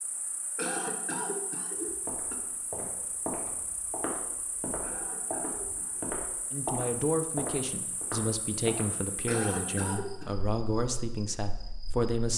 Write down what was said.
By a door of communication, must be taken for the period of the journey, a rug or a sleeping sack, for they must